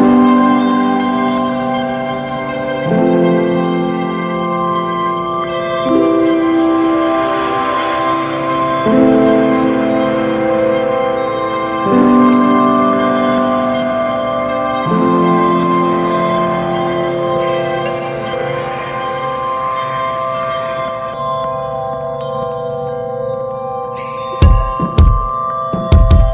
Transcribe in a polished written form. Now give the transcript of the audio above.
(no speech)